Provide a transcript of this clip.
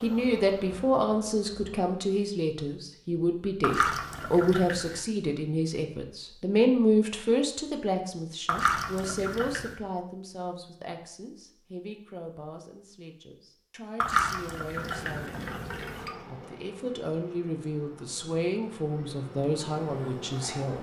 He knew that before answers could come to his letters, he would be dead, or would have succeeded in his efforts. The men moved first to the blacksmith shop, where several supplied themselves with axes, heavy crowbars and sledges, tried to see a way to save it. But the effort only revealed the swaying forms of those hung on Witch's Hill.